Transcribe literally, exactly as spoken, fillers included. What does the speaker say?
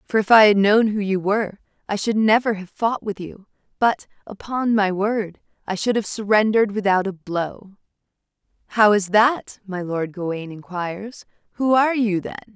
For if I had known who you were, I should never have fought with you, but, upon my word, I should have surrendered without a blow." "How is that?" my lord Gawain inquires. "Who are you, then?"